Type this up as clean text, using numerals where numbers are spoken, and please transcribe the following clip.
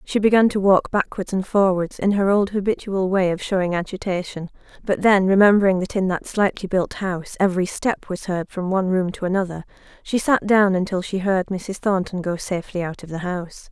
She began to walk backwards and forwards in her old habitual way of showing agitation, but then, remembering that in that slightly built house every step was heard from one room to another, she sat down until she heard Mrs. Thornton go safely out of the house.